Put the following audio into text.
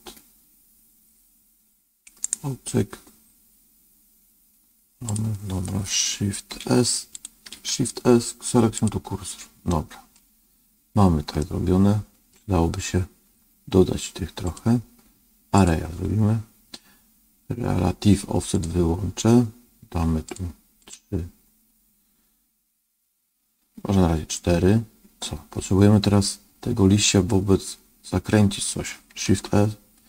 Object, mamy, dobra, Shift S, selekcjon to kursor, dobra. Mamy to zrobione, przydałoby się dodać tych trochę. Arraya zrobimy. Relative offset wyłączę, damy tu 3. Może na razie 4. Co? Potrzebujemy teraz tego liścia wobec zakręcić coś. Shift S,